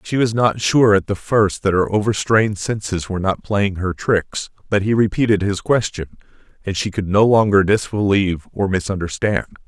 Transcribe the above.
She was not sure at the first that her overstrained senses were not playing her tricks, but he repeated his question, and she could no longer disbelieve or misunderstand.